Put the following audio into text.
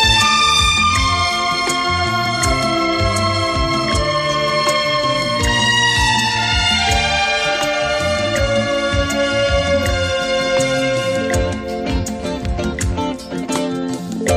(no speech)